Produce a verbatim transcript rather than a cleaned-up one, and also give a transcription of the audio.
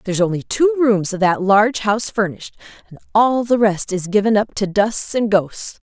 There's only two rooms of that large house furnished, and all the rest is given up to dusts and ghosts.